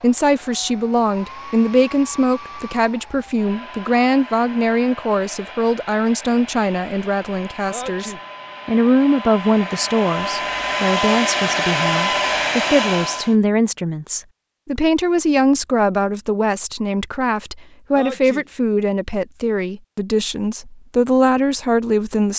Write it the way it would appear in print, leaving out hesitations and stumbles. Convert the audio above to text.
In Cypher's she belonged. In the bacon smoke, the cabbage perfume, the grand Wagnerian chorus of hurled ironstone china and rattling casters. In a room above one of the stores, where a dance was to be held, the fiddlers tuned their instruments. The painter was a young scrub out of the West named Kraft, who had a favorite food and a pet theory, additions, though the latter's hardly within the